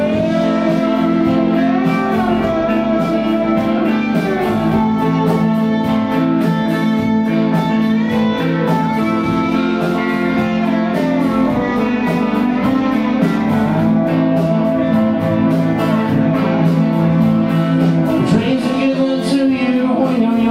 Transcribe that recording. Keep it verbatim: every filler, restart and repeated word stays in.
(no speech)